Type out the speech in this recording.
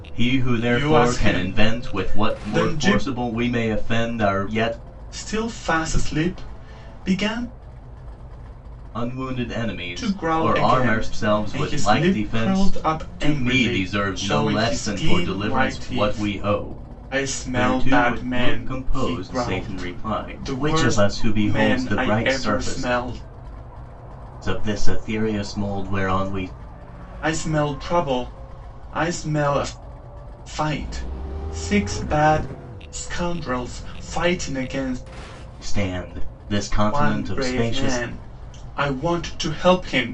He who therefore can invent with what more forcible we may offend our yet still fast asleep, began unwounded enemies, or arm ourselves with like defense, to me deserves no less than for deliverance what we owe. I smell bad men, composed, Satan replied. Which of us who beholds the bright surface of this ethereous mold whereon we... I smell trouble. I smell a fight. 6 bad scoundrels fighting against... Stand, this continent of spacious... I want to help him.